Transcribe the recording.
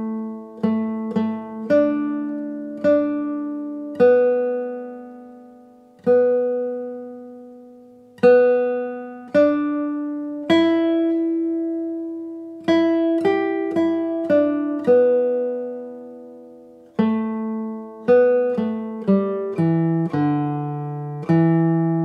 (no speech)